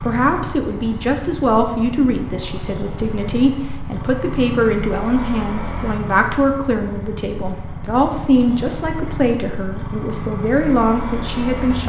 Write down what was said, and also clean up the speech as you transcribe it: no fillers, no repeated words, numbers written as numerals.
"Perhaps it would be just as well for you to read this," she said with dignity, and put the paper into Ellen's hands, going back to her clearing of the table. It all seemed just like a play to her, it was so very long since she had been